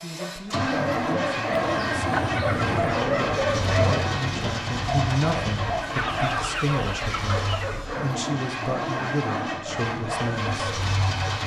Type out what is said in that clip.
Nothing could distinguish her, and she was but a little shapeless mass.